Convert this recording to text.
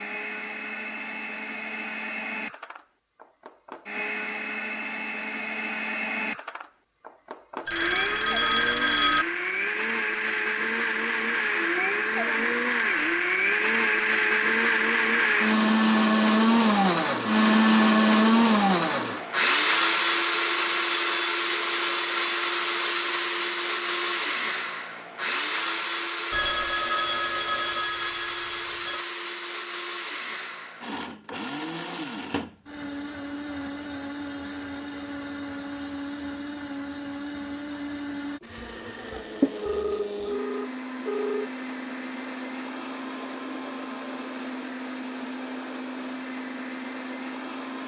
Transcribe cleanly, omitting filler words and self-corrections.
(no speech)